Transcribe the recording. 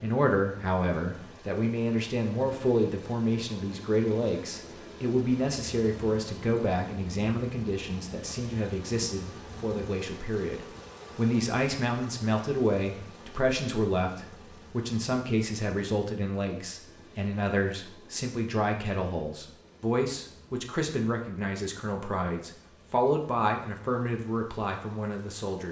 In order, however, that we may understand more fully the formation of these greater lakes, it will be necessary for us to go back and examine the conditions that seem to have existed before the glacial period. When these ice mountains melted away, depressions were left, which in some cases have resulted in lakes, and in others, simply dry kettle holes. Voice, which Crispin recognized as Colonel Pride's, followed by an affirmative reply from one of the soldiers.